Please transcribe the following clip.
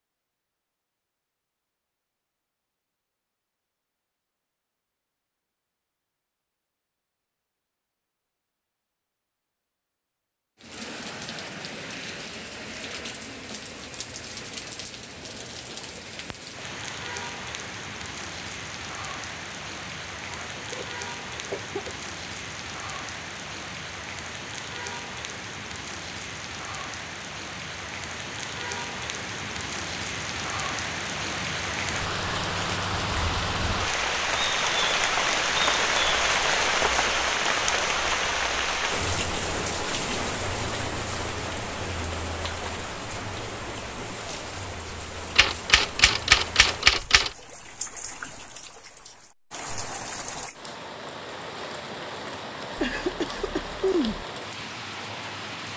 (no speech)